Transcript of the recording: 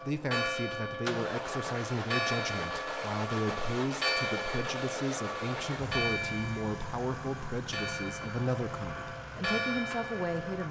They fancied that they were exercising their judgment, while they opposed to the prejudices of ancient authority more powerful prejudices of another kind. And taking himself away, hid